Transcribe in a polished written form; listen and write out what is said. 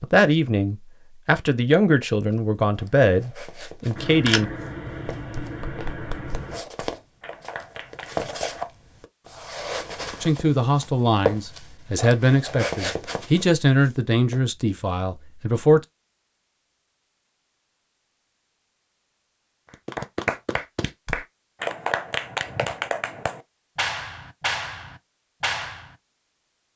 But that evening, after the younger children were gone to bed, and Katie marching through the hostile lines, as had been expected, he just entered the dangerous defile, and before